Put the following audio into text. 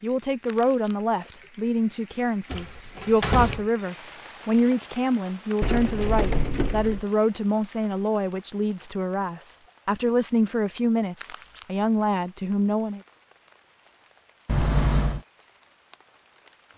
You will take the road on the left, leading to Carency. You will cross the river. When you reach Camblin, you will turn to the right. That is the road to Mont Saint Aloy, which leads to Arras." After listening for a few minutes, a young lad, to whom no one had